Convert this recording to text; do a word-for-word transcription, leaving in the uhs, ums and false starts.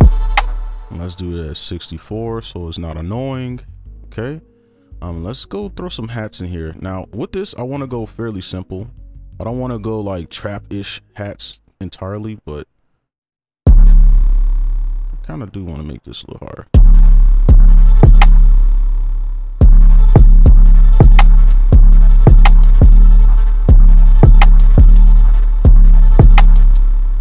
Let's do it at sixty-four so it's not annoying. Okay. Um, let's go throw some hats in here. Now with this, I want to go fairly simple. I don't want to go like trap-ish hats entirely, but I kind of do want to make this a little harder.